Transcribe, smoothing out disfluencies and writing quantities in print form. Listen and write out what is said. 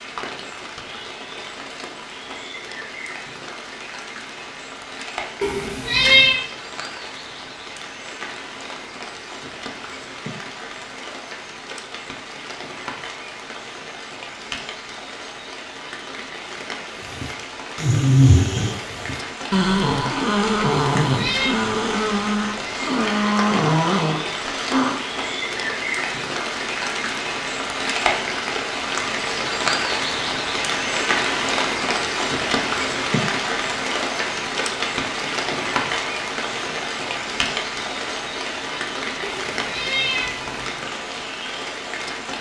(no speech)